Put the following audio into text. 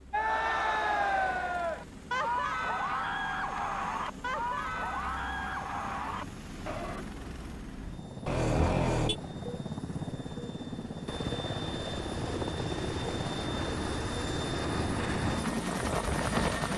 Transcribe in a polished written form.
(no speech)